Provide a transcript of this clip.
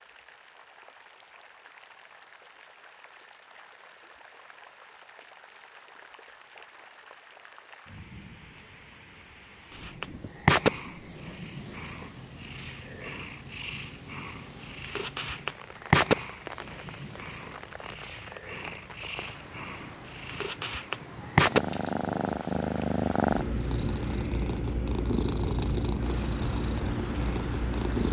(no speech)